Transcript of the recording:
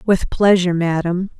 With pleasure, madam.